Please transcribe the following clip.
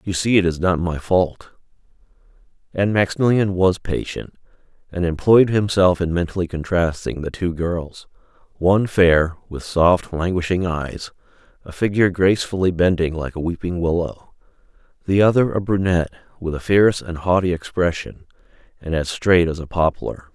You see, it is not my fault." And Maximilian was patient, and employed himself in mentally contrasting the two girls, one fair, with soft, languishing eyes, a figure gracefully bending like a weeping willow, the other a brunette, with a fierce and haughty expression, and as straight as a poplar.